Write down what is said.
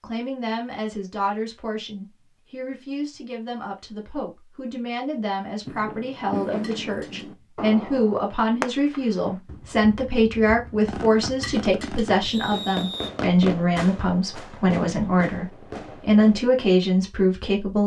claiming them as his daughter's portion. He refused to give them up to the Pope, who demanded them as property held of the Church, and who, upon his refusal, sent the Patriarch with forces to take possession of them. Benjamin ran the pumps when it was in order, and on 2 occasions proved capable